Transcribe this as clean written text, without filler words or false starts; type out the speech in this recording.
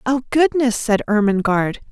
"Oh, goodness," said Ermengarde.